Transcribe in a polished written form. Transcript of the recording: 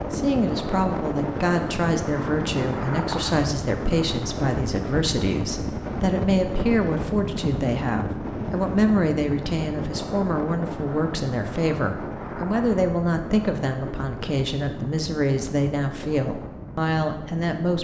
Seeing it is probable that God tries their virtue and exercises their patience by these adversities, that it may appear what fortitude they have, and what memory they retain of his former wonderful works in their favor, and whether they will not think of them upon occasion of the miseries they now feel, while, in that most